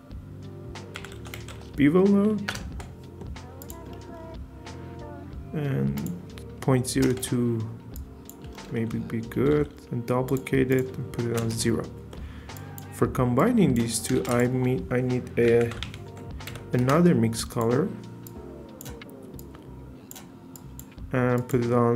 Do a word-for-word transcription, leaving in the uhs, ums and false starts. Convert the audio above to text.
bevel node and zero point zero two maybe be good, and duplicate it and put it on zero. For combining these two, I mean I need a another mix color and put it on